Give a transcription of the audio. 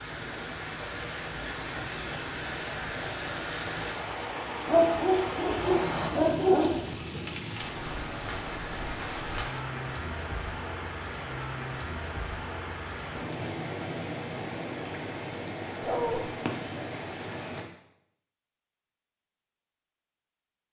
(no speech)